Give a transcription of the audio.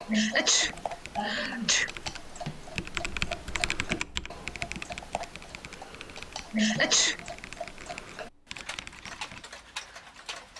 (no speech)